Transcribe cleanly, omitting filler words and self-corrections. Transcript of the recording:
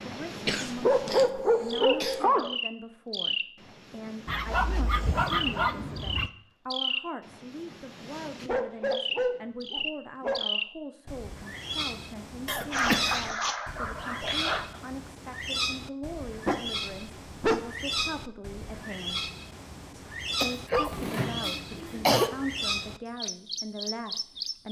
The risk is much more than before, and I cannot continue this event. Our hearts leaped up wildly within us, and we poured out our whole soul in shouts and thanksgiving for the complete, unexpected, and glorious deliverance that was so palpably at hand. There was talk about between the counter and the galley, and the last